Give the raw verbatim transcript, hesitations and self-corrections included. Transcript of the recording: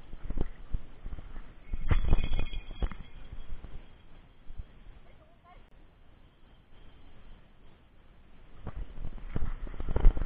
(no speech)